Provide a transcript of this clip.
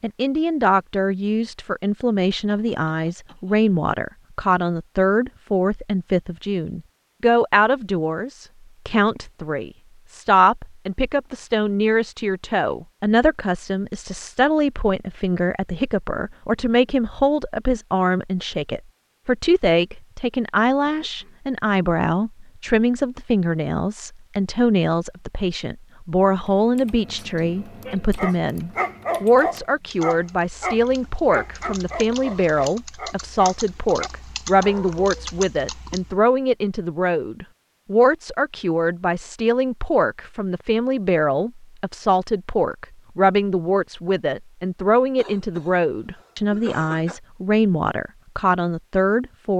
An Indian doctor used for inflammation of the eyes rainwater, caught on the 3rd, 4th, and 5th of June. Go out of doors, count 3, stop, and pick up the stone nearest to your toe. Another custom is to steadily point a finger at the hiccuper, or to make him hold up his arm and shake it. For toothache, take an eyelash, an eyebrow, trimmings of the fingernails, and toenails of the patient. Bore a hole in a beech tree and put them in. Warts are cured by stealing pork from the family barrel of salted pork, rubbing the warts with it, and throwing it into the road. Warts are cured by stealing pork from the family barrel of salted pork, rubbing the warts with it, and throwing it into the road. Of the eyes, rainwater, caught on the 3rd, 4th,